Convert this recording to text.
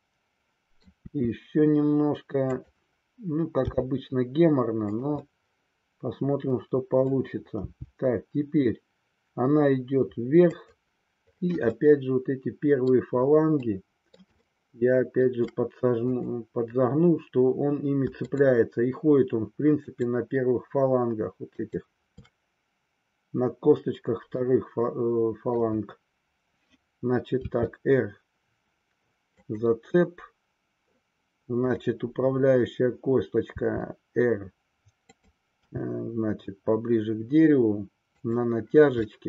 И все немножко, ну, как обычно, геморно, но посмотрим, что получится. Так, теперь она идет вверх. И опять же вот эти первые фаланги я опять же подзагнул, что он ими цепляется. И ходит он в принципе на первых фалангах, вот этих, на косточках вторых фаланг. Значит так, R зацеп. Значит, управляющая косточка R, значит, поближе к дереву, на натяжечке.